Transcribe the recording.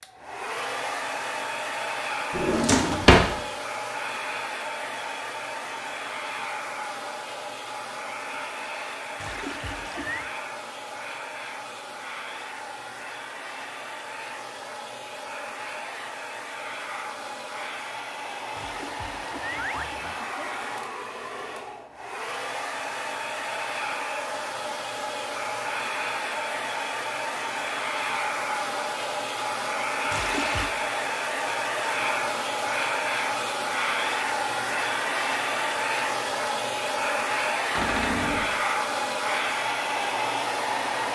(no speech)